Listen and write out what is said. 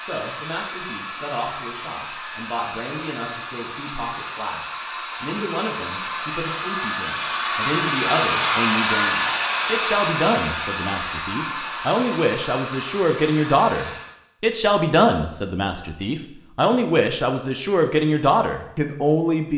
So, the Master Thief set off to his shop and bought brandy enough to fill 2 pocket flasks. And into one of them he put a sleepy drink, and into the other only brandy. "It shall be done," said the Master Thief. "I only wish I was as sure of getting your daughter." "It shall be done," said the Master Thief. "I only wish I was as sure of getting your daughter." "Can only be